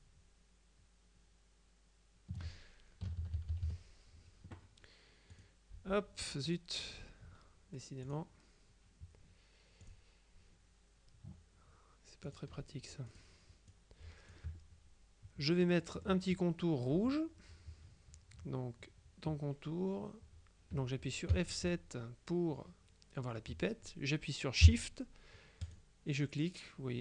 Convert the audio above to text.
Hop, zut, décidément. C'est pas très pratique ça. Je vais mettre un petit contour rouge. Donc, dans contour, donc j'appuie sur F7 pour avoir la pipette. J'appuie sur Shift et je clique, vous voyez.